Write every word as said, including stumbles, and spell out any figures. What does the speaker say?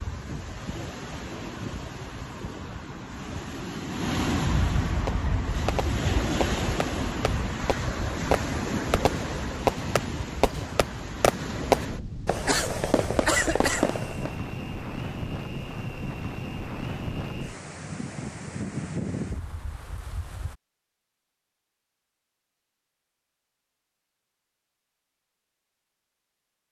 (no speech)